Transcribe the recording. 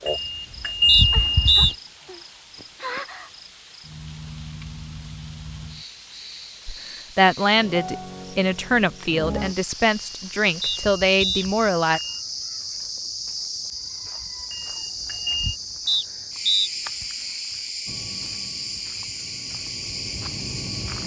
that landed in a turnip field and dispensed drink till they demoralized.